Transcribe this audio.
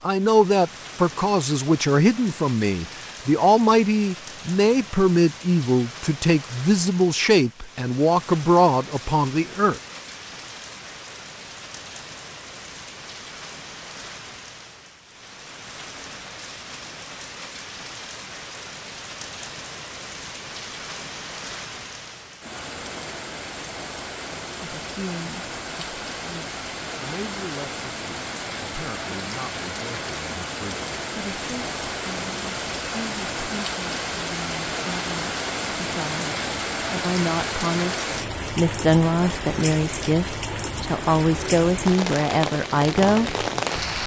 I know that, for causes which are hidden from me, the Almighty may permit evil to take visible shape and walk abroad upon the earth. Major Alexis was apparently not rejoicing in his birthday. For the sake of I have I not promised Miss Dunross that Mary's gift shall always go with me wherever I go?